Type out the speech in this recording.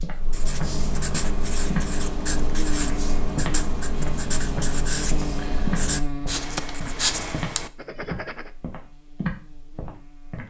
(no speech)